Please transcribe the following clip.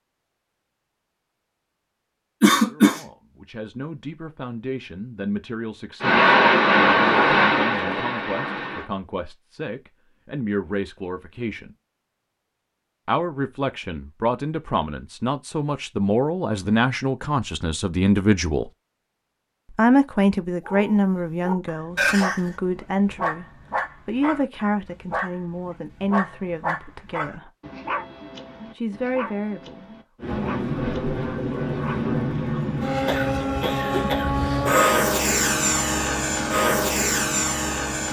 Which has no deeper foundation than material success, conquest for conquest's sake, and mere race glorification. Our reflection brought into prominence not so much the moral as the national consciousness of the individual. I am acquainted with a great number of young girls, some of them good and true, but you have a character containing more than any three of them put together. She is very variable.